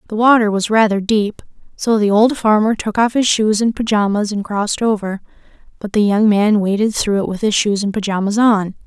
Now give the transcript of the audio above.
The water was rather deep, so the old farmer took off his shoes and pajamas and crossed over, but the young man waded through it with his shoes and pajamas on.